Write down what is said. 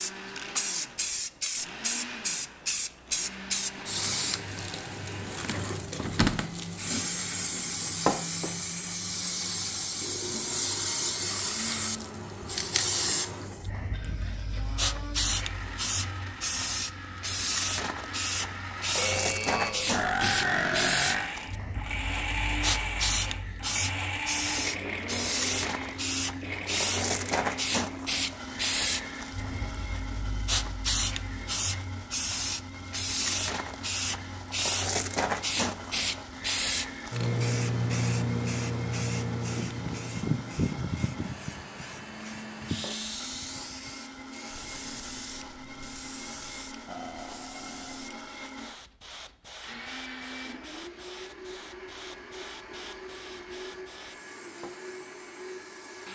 (no speech)